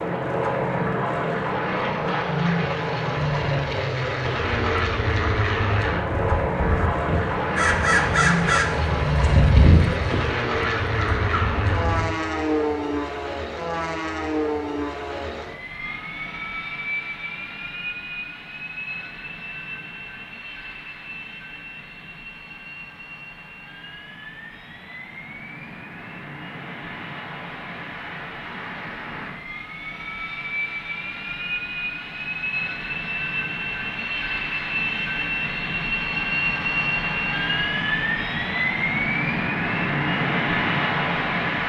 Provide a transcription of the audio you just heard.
(no speech)